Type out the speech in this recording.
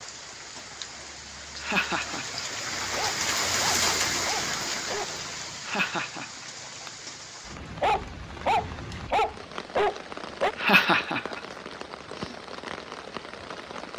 (no speech)